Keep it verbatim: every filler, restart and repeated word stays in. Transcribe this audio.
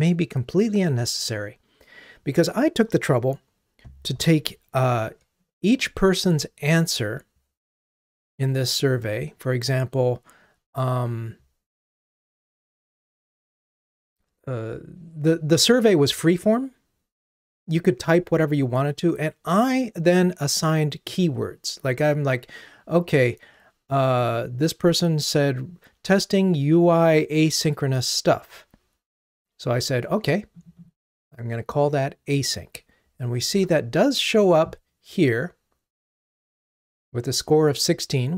may be completely unnecessary, because I took the trouble to take uh, each person's answer in this survey. For example, um, uh, the, the survey was freeform. You could type whatever you wanted to, and I then assigned keywords. Like I'm like, okay, uh, this person said testing U I asynchronous stuff. So I said, okay, I'm going to call that async. And we see that does show up here with a score of sixteen,